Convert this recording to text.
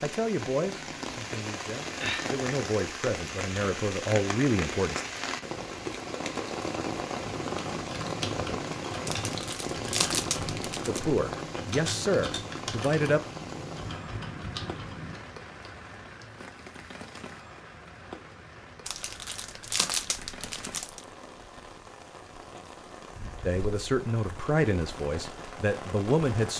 I tell you, boys, there were no boys present, but in Mariposa, all really important. The poor, yes, sir, divided up. With a certain note of pride in his voice, that the woman had